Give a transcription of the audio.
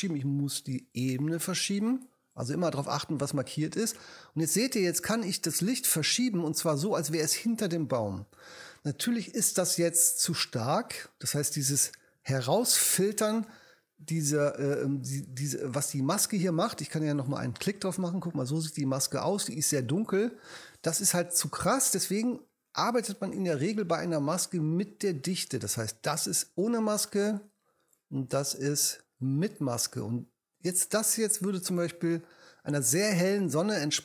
Ich muss die Ebene verschieben. Also immer darauf achten, was markiert ist. Und jetzt seht ihr, jetzt kann ich das Licht verschieben und zwar so, als wäre es hinter dem Baum. Natürlich ist das jetzt zu stark. Das heißt, dieses Herausfiltern, was die Maske hier macht, ich kann ja noch mal einen Klick drauf machen. Guck mal, so sieht die Maske aus. Die ist sehr dunkel. Das ist halt zu krass. Deswegen arbeitet man in der Regel bei einer Maske mit der Dichte. Das heißt, das ist ohne Maske und das ist mit Maske. Und das jetzt würde zum Beispiel einer sehr hellen Sonne entsprechen.